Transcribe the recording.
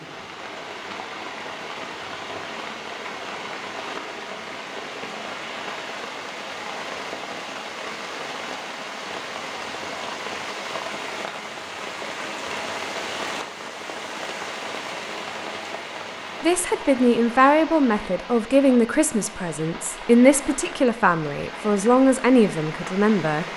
This had been the invariable method of giving the Christmas presents in this particular family for as long as any of them could remember.